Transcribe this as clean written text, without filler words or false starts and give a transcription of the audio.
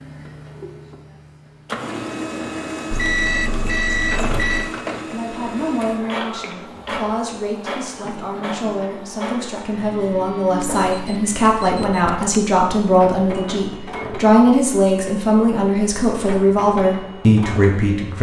Claus raked his left arm and shoulder. Something struck him heavily along the left side, and his cap light went out as he dropped and rolled under the Jeep, drawing in his legs and fumbling under his coat for the revolver. Need to repeat